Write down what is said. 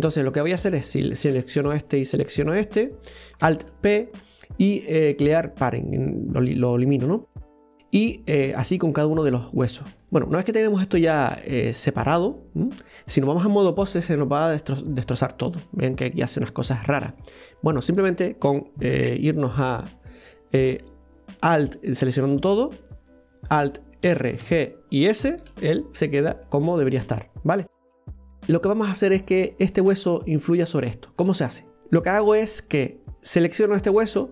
Entonces lo que voy a hacer es selecciono este y selecciono este, Alt P y Clear Parent, lo elimino, ¿no? Y así con cada uno de los huesos. Bueno, una vez que tenemos esto ya separado, si nos vamos a modo pose se nos va a destrozar todo. Vean que aquí hace unas cosas raras. Bueno, simplemente con irnos a Alt, seleccionando todo, Alt, R, G y S, él se queda como debería estar, ¿vale? Lo que vamos a hacer es que este hueso influya sobre esto. ¿Cómo se hace? Lo que hago es que selecciono este hueso